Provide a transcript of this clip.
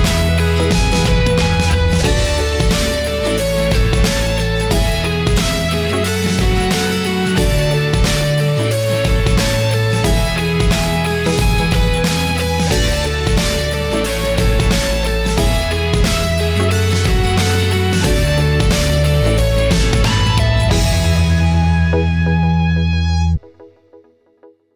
(no speech)